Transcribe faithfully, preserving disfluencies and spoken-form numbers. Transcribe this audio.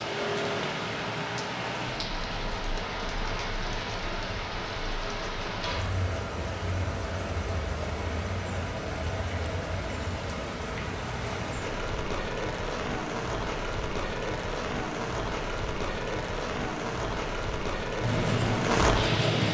(no speech)